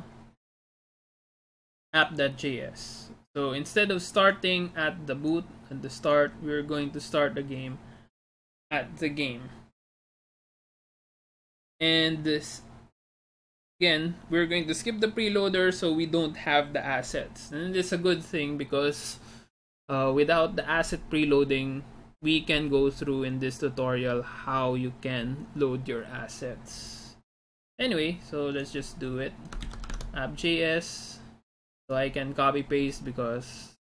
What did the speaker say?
app.js. So instead of starting at the boot, at the start, we're going to start the game at the game. And this, again, we're going to skip the preloader so we don't have the assets. And it's a good thing because without the asset preloading, we can go through in this tutorial how you can load your assets. Anyway, so let's just do it. App.js. So I can copy paste because